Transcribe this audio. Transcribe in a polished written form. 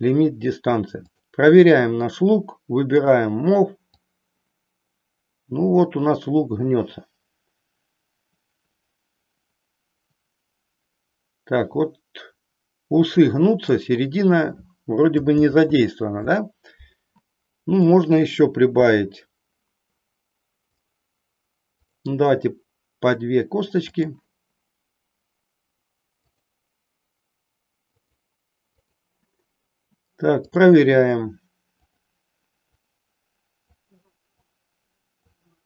лимит дистанция. Проверяем наш лук, выбираем MOV. Ну вот у нас лук гнется. Так, вот усы гнутся, середина вроде бы не задействована, да? Ну, можно еще прибавить. Ну, давайте по 2 косточки. Так, проверяем.